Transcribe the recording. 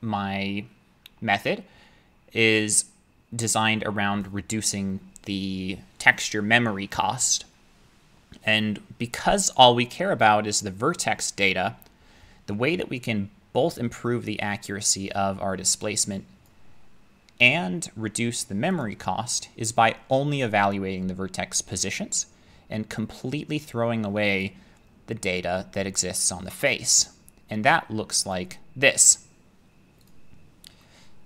my method is designed around reducing the texture memory cost. And because all we care about is the vertex data, the way that we can both improve the accuracy of our displacement and reduce the memory cost is by only evaluating the vertex positions and completely throwing away the data that exists on the face. And that looks like this.